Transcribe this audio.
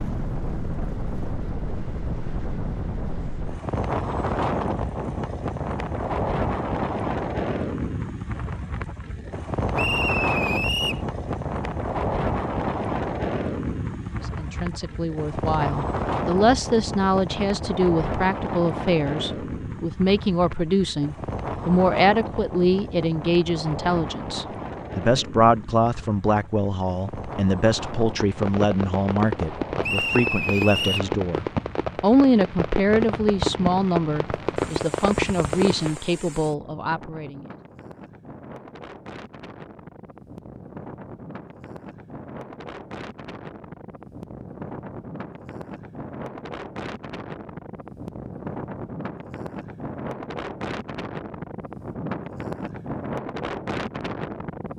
Intrinsically worthwhile. The less this knowledge has to do with practical affairs, with making or producing, the more adequately it engages intelligence. The best broadcloth from Blackwell Hall and the best poultry from Leadenhall Market were frequently left at his door. Only in a comparatively small number is the function of reason capable of operating it.